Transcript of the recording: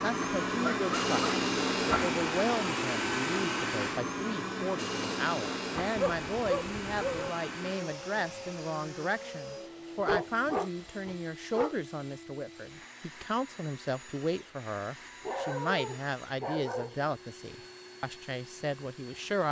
Akiko threw a good shot, but overwhelmed him and leaves the boat by 3/4 of an hour. Then, my boy, you have the right name addressed in the wrong direction, for I found you turning your shoulders on Mr. Whitford." He counseled himself to wait for her; she might have ideas of delicacy. Crossjay said what he was sure